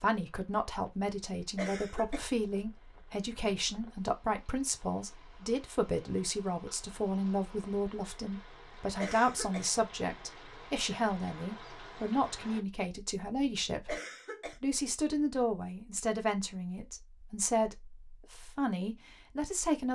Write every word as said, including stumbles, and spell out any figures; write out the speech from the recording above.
Fanny could not help meditating whether proper feeling, education, and upright principles did forbid Lucy Roberts to fall in love with Lord Lufton, but her doubts on the subject, if she held any, were not communicated to her ladyship. Lucy stood in the doorway instead of entering it, and said, "Fanny, let us take another